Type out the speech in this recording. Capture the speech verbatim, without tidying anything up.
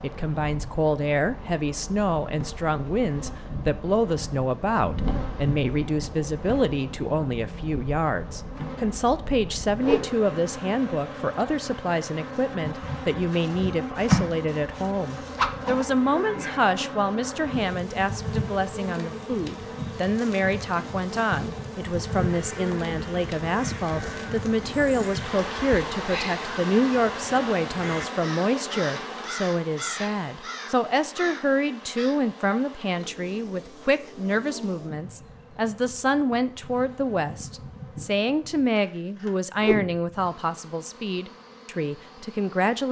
It combines cold air, heavy snow, and strong winds that blow the snow about and may reduce visibility to only a few yards. Consult page seventy-two of this handbook for other supplies and equipment that you may need if isolated at home. There was a moment's hush while Mister Hammond asked a blessing on the food. Then the merry talk went on. It was from this inland lake of asphalt that the material was procured to protect the New York subway tunnels from moisture, so it is said. So Esther hurried to and from the pantry with quick, nervous movements as the sun went toward the west, saying to Maggie, who was ironing with all possible speed, to congratulate